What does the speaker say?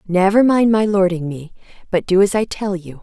Never mind my lording me, but do as I tell you.